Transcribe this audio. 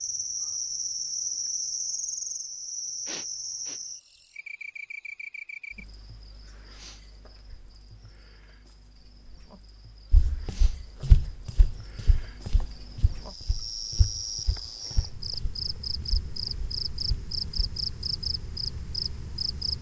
(no speech)